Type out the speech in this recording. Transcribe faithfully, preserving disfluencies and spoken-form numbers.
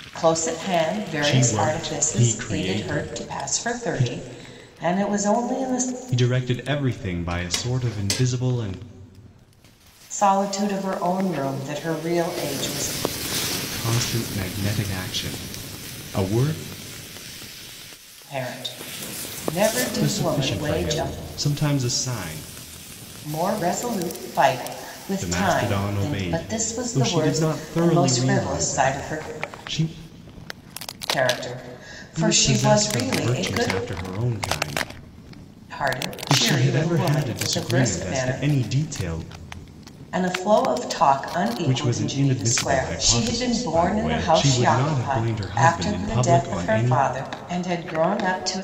Close at hand, various artifices aided her to pass for thirty, and it was only in the he directed everything by a sort of invisible and solitude of her own room that her real age was constant magnetic action. A word? Parent. Never did woman wage up. Sometimes a sign. More resolute fight with the time. Than, obeyed, but this was the worst and most frivolous side of her she, character. For she was really a good after her own kind. Hearted, cheery little woman with a brisk manner. Any detail. And a flow of talk unequal in Geneva Square. She had been born in the house she occupied after the death of her father, and had grown up to